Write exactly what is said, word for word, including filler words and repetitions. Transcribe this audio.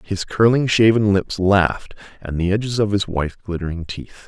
His curling shaven lips laughed, and the edges of his white glittering teeth.